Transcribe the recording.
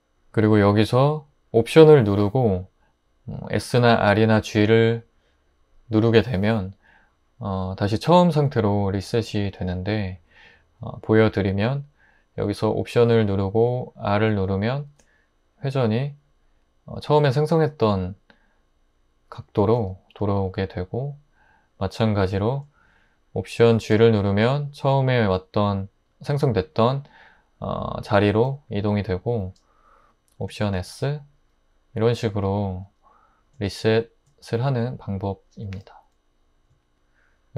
그리고 여기서 옵션을 누르고 S나 R이나 G를 누르게 되면 다시 처음 상태로 리셋이 되는데 보여드리면 여기서 옵션을 누르고 R을 누르면 회전이 처음에 생성했던 각도로 돌아오게 되고, 마찬가지로 옵션 G를 누르면 처음에 생성됐던 자리로 이동이 되고, 옵션 S 이런 식으로 리셋을 하는 방법입니다.